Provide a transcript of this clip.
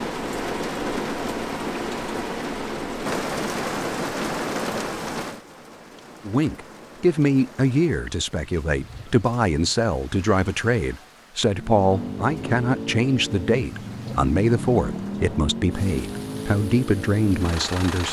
Wink. Give me a year to speculate, to buy and sell, to drive a trade. Said Paul, I cannot change the date. On May the 4th, it must be paid. How deep it drained my slender